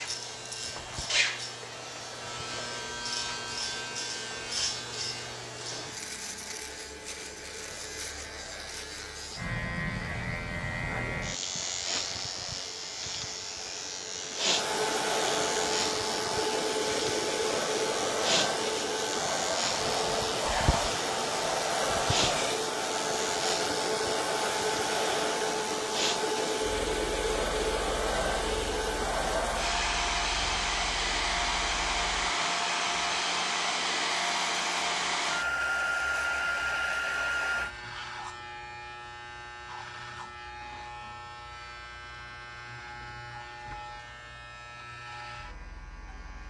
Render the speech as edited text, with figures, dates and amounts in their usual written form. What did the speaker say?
(no speech)